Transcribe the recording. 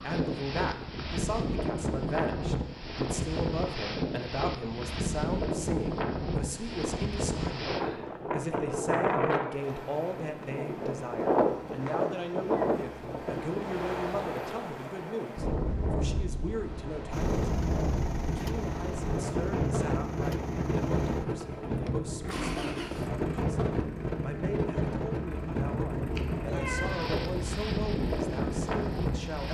and looking back, he saw that the castle had vanished, but still above him and about him was the sound of singing, of a sweetness indescribable, as if they sang and had gained all that they desired. And now that I know you live, I go to your lady mother to tell her the good news, for she is weary to know tidings. The king and Hyacinth stirred and sat upright, and looked at Percy with the most sweet smile. He said, "My maiden hath told me who thou art, and I sorrow that one so noble as thou still shall